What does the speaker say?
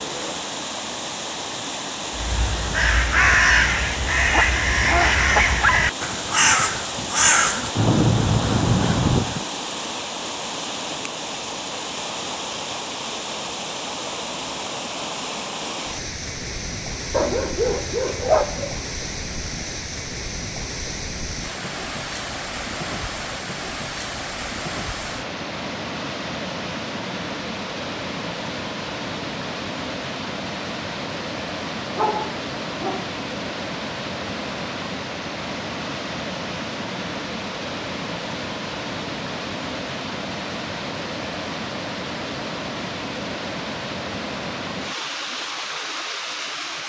(no speech)